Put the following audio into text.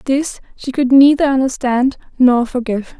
This she could neither understand nor forgive.